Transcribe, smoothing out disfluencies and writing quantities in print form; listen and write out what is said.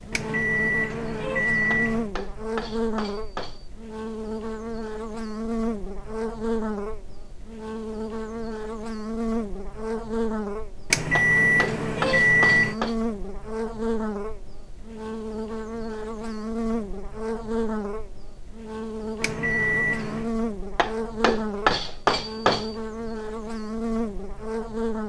(no speech)